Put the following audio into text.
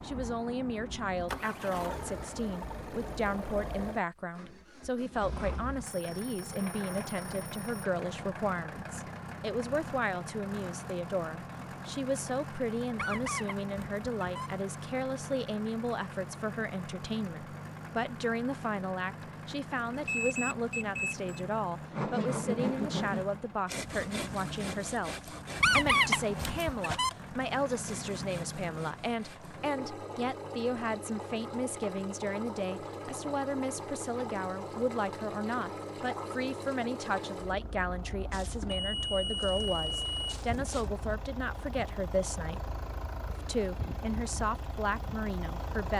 She was only a mere child, after all, at 16, with Downport in the background, so he felt quite honestly at ease in being attentive to her girlish requirements. It was worthwhile to amuse Theodora. She was so pretty and unassuming in her delight at his carelessly amiable efforts for her entertainment. But during the final act, she found that he was not looking at the stage at all, but was sitting in the shadow of the box curtain watching herself. I meant to say Pamela. My eldest sister's name is Pamela, and yet Theo had some faint misgivings during the day as to whether Miss Priscilla Gower would like her or not. But free from any touch of light gallantry as his manner toward the girl was, Dennis Oglethorpe did not forget her this night, too, in her soft black merino, her best